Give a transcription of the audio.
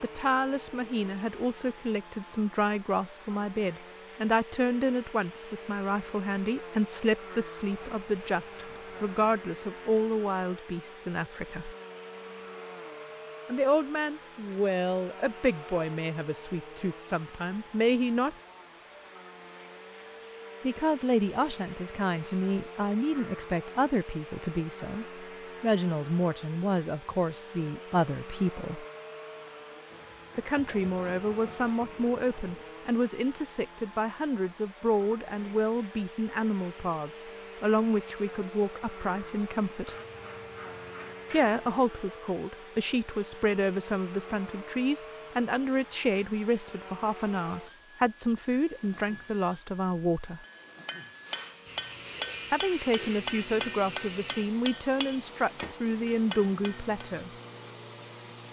The tireless Mahina had also collected some dry grass for my bed, and I turned in at once with my rifle handy and slept the sleep of the just, regardless of all the wild beasts in Africa. And the old man? Well, a big boy may have a sweet tooth sometimes, may he not? Because Lady Ushant is kind to me, I needn't expect other people to be so. Reginald Morton was, of course, the other people. The country, moreover, was somewhat more open, and was intersected by hundreds of broad and well-beaten animal paths, along which we could walk upright in comfort. Here a halt was called, a sheet was spread over some of the stunted trees, and under its shade we rested for half an hour, had some food, and drank the last of our water. Having taken a few photographs of the scene, we turned and struck through the Ndungu Plateau.